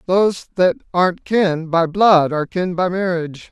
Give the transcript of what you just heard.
Those that aren't kin by blood are kin by marriage.